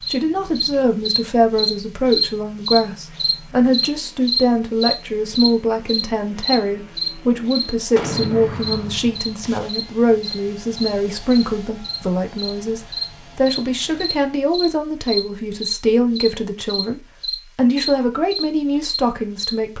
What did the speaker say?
She did not observe Mr. Fairbrother's approach along the grass, and had just stooped down to lecture a small black and tan terrier which would persist in walking on the sheet and smelling at the rose leaves as Mary sprinkled them, with the like noises. "There shall be sugar candy always on the table for you to steal and give to the children, and you shall have a great many new stockings to make